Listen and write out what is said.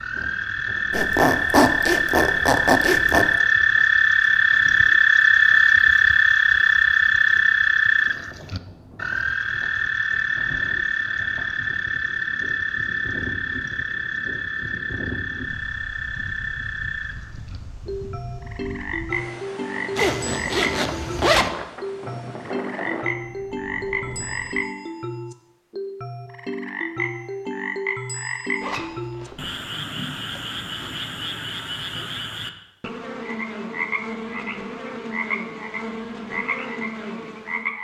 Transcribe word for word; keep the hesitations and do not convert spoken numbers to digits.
(no speech)